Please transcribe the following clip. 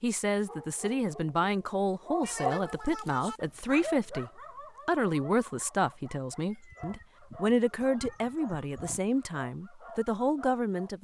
He says that the city has been buying coal wholesale at the pit mouth at $3.50. Utterly worthless stuff, he tells me. When it occurred to everybody at the same time that the whole government of